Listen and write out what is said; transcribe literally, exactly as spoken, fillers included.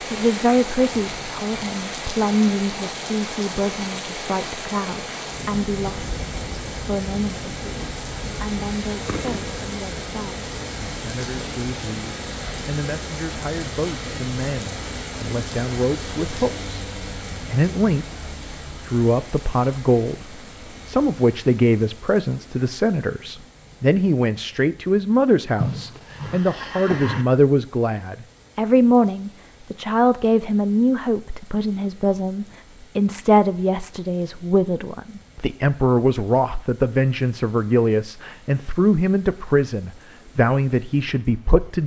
It was very pretty, she told him, to plunge into a fleecy bosom of bright cloud, and be lost in it for a moment or two, and then break forth on the other side. The senators grew pleased, and the messengers hired boats and men, and let down ropes with hooks, and at length drew up the pot of gold, some of which they gave as presents to the senators. Then he went straight to his mother's house, and the heart of his mother was glad. Every morning the child gave him a new hope to put in his bosom, instead of yesterday's withered one. The emperor was wroth at the vengeance of Virgilius, and threw him into prison, vowing that he should be put to